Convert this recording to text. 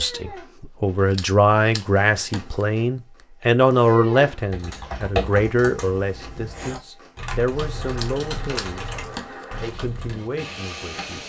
over a dry, grassy plain, and on our left hand, at a greater or less distance, there were some low hills, a continuation of which we